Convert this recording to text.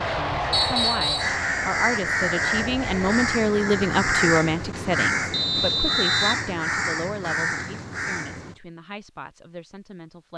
Some wives are artists at achieving and momentarily living up to romantic settings, but quickly flop down to the lower levels of peaceful fairness between the high spots of their sentimental flair.